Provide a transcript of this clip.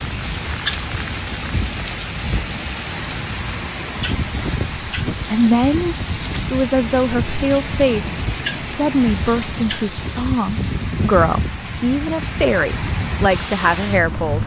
And then it was as though her pale face suddenly burst into song. Girl, even a fairy likes to have her hair pulled.